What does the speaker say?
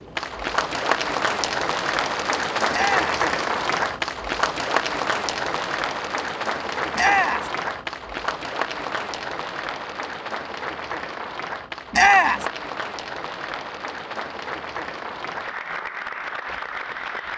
Ass!